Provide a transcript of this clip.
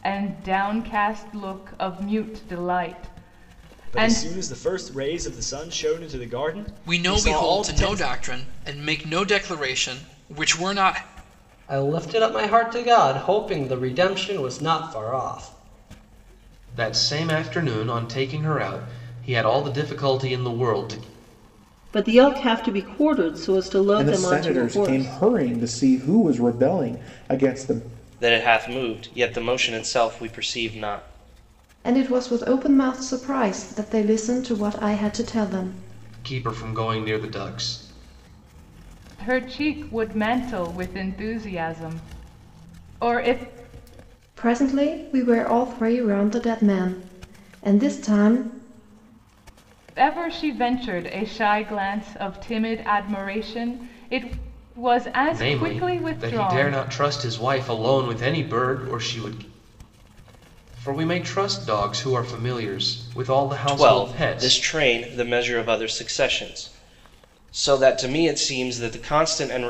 and downcast look of mute delight. But as soon as the first rays of the sun shone into the garden, we hold to no doctrine, and make no declaration, which were not... I lifted up my heart to God, hoping the redemption was not far off. That same afternoon, on taking her out, he had all the difficulty in the world to... But the elk have to be quartered so as to load them onto the horse. And the senators came hurrying to see who was rebelling against them. That it hath moved, yet the motion itself we perceive not. And it was with open-mouthed surprise that they listened to what I had to tell them. Keep her from going near the ducks. Her cheek would mantle with enthusiasm. Or if... Presently we were all three round the dead man, and this time... If ever she ventured a shy glance of timid admiration, it was as quickly withdrawn. That he dare not trust his wife alone with any bird, or she would... For we may trust dogs who are familiars with all the household pets. This train the measure of other successions. So that to me it seems that the constant and